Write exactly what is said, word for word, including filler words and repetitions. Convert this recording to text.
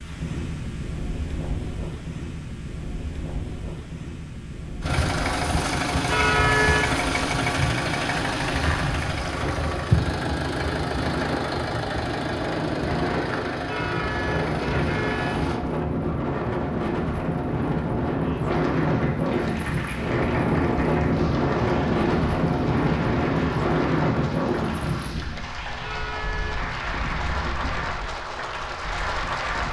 (no speech)